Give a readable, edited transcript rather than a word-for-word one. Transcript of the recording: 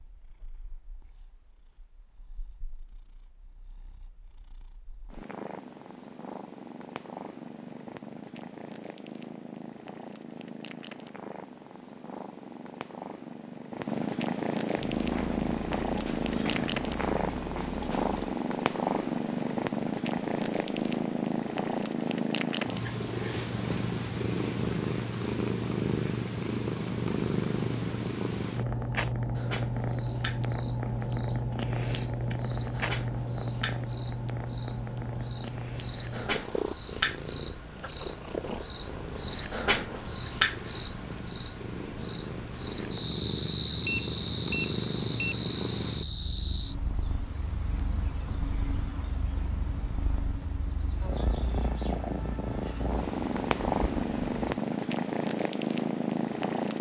(no speech)